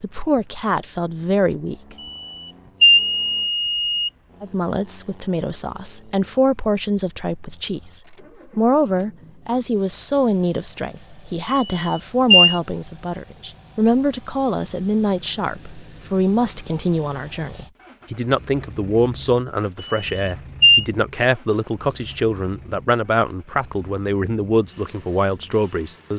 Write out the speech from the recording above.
The poor cat felt very weak. 5 mullets with tomato sauce, and 4 portions of tripe with cheese. Moreover, as he was so in need of strength, he had to have 4 more helpings of butteridge. Remember to call us at midnight sharp, for we must continue on our journey. He did not think of the warm sun and of the fresh air. He did not care for the little cottage children that ran about and prattled when they were in the woods looking for wild strawberries.